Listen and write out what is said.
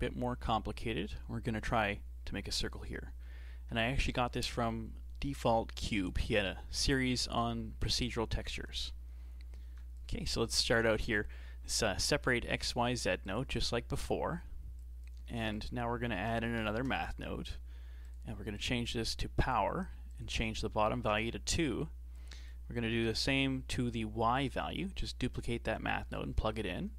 bit more complicated. We're going to try to make a circle here. And I actually got this from Default Cube. He had a series on procedural textures. Okay, so let's start out here. This separate XYZ node, just like before. And now we're going to add in another math node. And we're going to change this to power and change the bottom value to 2. We're going to do the same to the Y value. Just duplicate that math node and plug it in.